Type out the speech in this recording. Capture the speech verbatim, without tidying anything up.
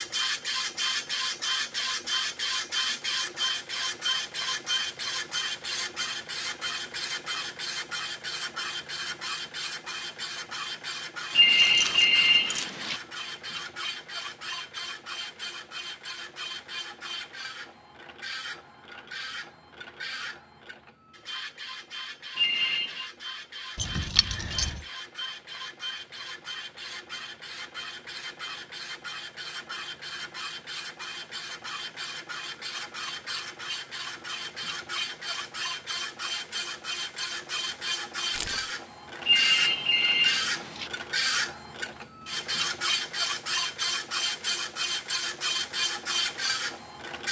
(no speech)